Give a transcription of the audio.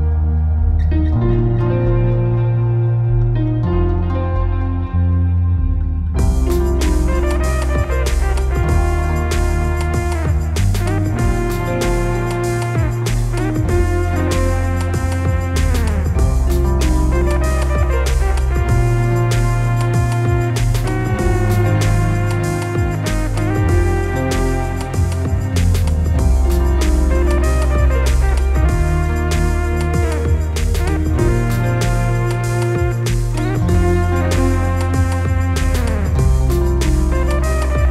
(no speech)